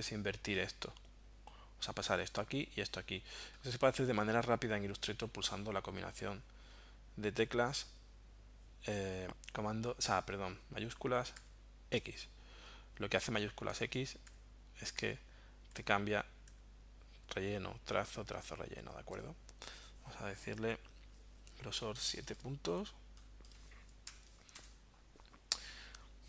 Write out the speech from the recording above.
es invertir esto. O sea, pasar esto aquí y esto aquí. Eso se puede hacer de manera rápida en Illustrator pulsando la combinación de teclas mayúsculas X. Lo que hace mayúsculas X es que te cambia relleno, trazo, trazo, relleno, ¿de acuerdo? Vamos a decirle grosor 7 puntos.